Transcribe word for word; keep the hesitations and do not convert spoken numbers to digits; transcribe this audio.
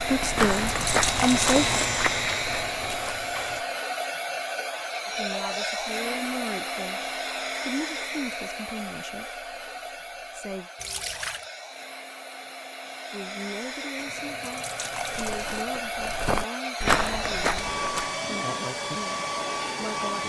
But still, I'm safe. The rather superior and more equal could never choose his companionship, save with nobody else in the house, and there is no other house around the world. My God.